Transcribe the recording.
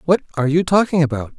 What are you talking about?